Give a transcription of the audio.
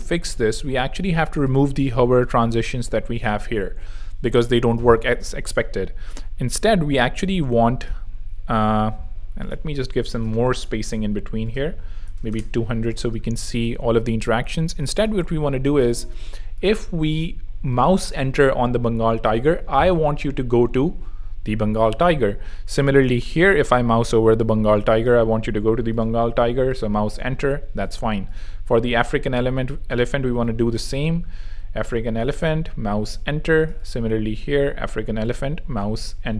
fix this, we actually have to remove the hover transitions that we have here because they don't work as expected. Instead, we actually want, and let me just give some more spacing in between here, maybe 200 so we can see all of the interactions. Instead, what we want to do is, if we mouse enter on the Bengal tiger, I want you to go to the Bengal tiger. Similarly here, if I mouse over the Bengal tiger, I want you to go to the Bengal tiger. So mouse enter, that's fine. For the African elephant, we want to do the same. African elephant, mouse enter. Similarly here, African elephant, mouse enter.